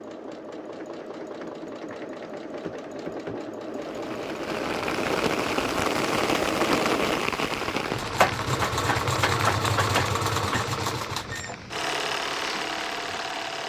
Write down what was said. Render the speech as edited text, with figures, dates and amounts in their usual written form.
(no speech)